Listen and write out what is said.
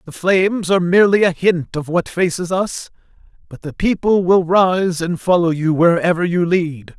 The flames are merely a hint of what faces us, but the people will rise and follow you wherever you lead.